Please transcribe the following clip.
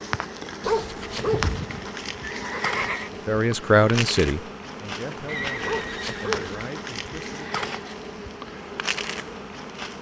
Various crowd in the city, and Jeff held on, and they arrived and twisted it.